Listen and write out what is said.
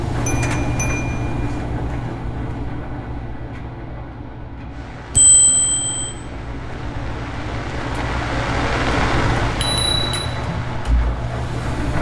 (no speech)